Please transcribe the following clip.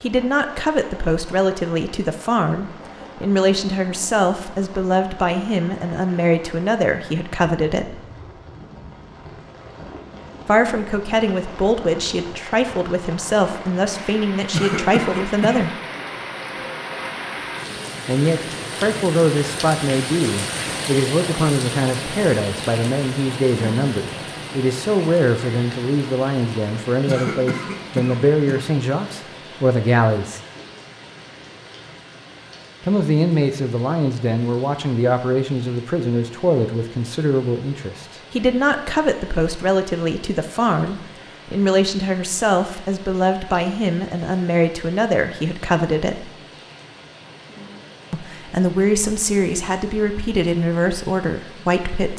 He did not covet the post relatively to the farm. In relation to herself, as beloved by him and unmarried to another, he had coveted it. Far from coquetting with Boldwood, she had trifled with himself, and thus feigning that she had trifled with another. And yet, frightful though this spot may be, it is looked upon as a kind of paradise by the men whose days are numbered. It is so rare for them to leave the lion's den for any other place than the barrier of St. Jacques or the galleys. Some of the inmates of the lion's den were watching the operations of the prisoner's toilet with considerable interest. He did not covet the post relatively to the farm. In relation to herself, as beloved by him and unmarried to another, he had coveted it. And the wearisome series had to be repeated in reverse order: White Pitt,